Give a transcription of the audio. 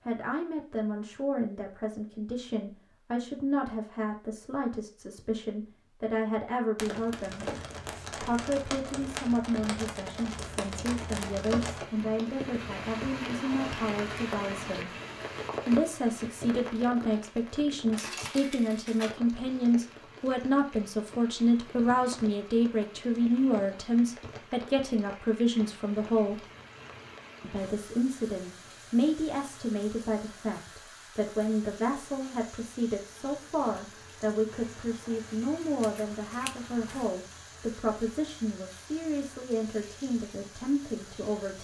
Had I met them on shore in their present condition, I should not have had the slightest suspicion that I had ever beheld them. Parker appeared to be somewhat more in possession of his senses than the others, and I endeavored by every means in my power to rouse him. In this I succeeded beyond my expectations, sleeping until my companions, who had not been so fortunate, aroused me at daybreak to renew our attempts at getting up provisions from the hull. By this incident may be estimated by the fact that when the vessel had proceeded so far that we could perceive no more than the half of her hull, the proposition was seriously entertained of attempting to overtake